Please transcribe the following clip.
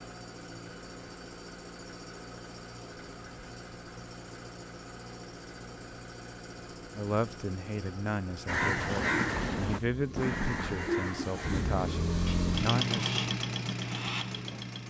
I loved and hated none as I did her, and he vividly pictured to himself Natásha, not as